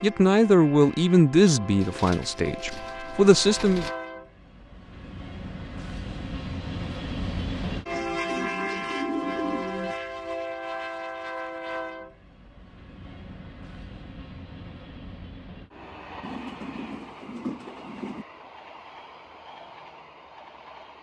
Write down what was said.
Yet neither will even this be the final stage, for the system is